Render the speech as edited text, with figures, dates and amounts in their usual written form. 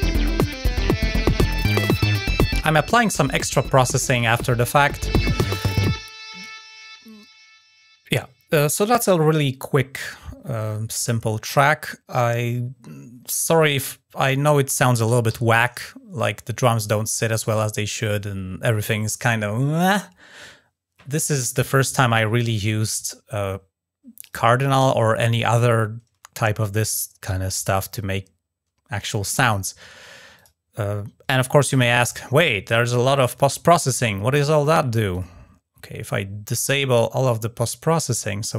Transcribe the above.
I'm applying some extra processing after the fact. Yeah, so that's a really quick, simple track. Sorry if I know it sounds a little bit whack, like the drums don't sit as well as they should and everything is kind of... This is the first time I really used Cardinal or any other type of this kind of stuff to make actual sounds. And of course you may ask, wait, there's a lot of post-processing. What does all that do? Okay, if I disable all of the post-processing, so